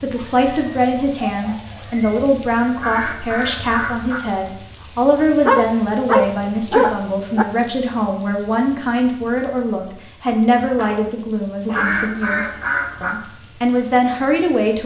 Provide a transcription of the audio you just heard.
With the slice of bread in his hand, and the little brown cloth parish cap on his head, Oliver was then led away by Mr. Bumble from the wretched home where one kind word or look had never lighted the gloom of his infant years, and was then hurried away to